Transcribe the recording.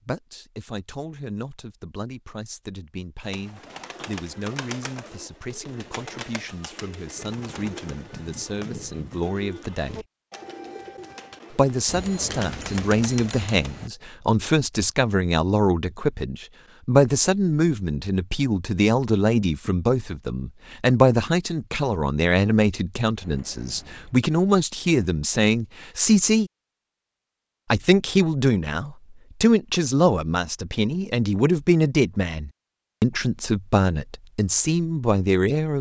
But if I told her not of the bloody price that had been paid, there was no reason for suppressing the contributions from her son's regiment to the service and glory of the day. By the sudden start and raising of the hands, on first discovering our laurelled equipage, by the sudden movement and appeal to the elder lady from both of them, and by the heightened colour on their animated countenances, we can almost hear them saying, "See, I think he will do now. 2 inches lower, Master Penny, and he would have been a dead man." Entrance of Barnet, and seem by their air